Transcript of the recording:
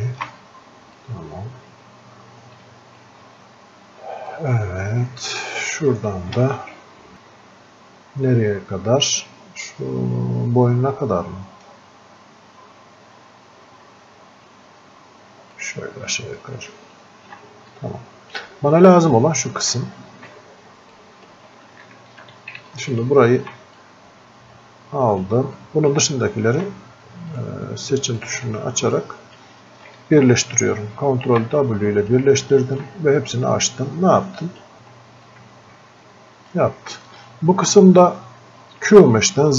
Tamam. Evet. Şuradan da nereye kadar? Şu boynuna kadar mı? Şöyle aşağı yukarı. Tamam. Bana lazım olan şu kısım. Şimdi burayı aldım. Bunun dışındakileri seçim tuşunu açarak birleştiriyorum. Ctrl W ile birleştirdim ve hepsini açtım. Ne yaptım? Yaptı. Bu kısımda Q Mesh'ten